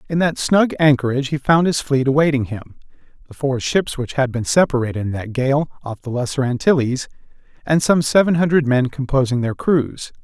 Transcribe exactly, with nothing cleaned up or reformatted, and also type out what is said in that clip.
In that snug anchorage he found his fleet awaiting him, the four ships which had been separated in that gale off the Lesser Antilles, and some seven hundred men composing their crews.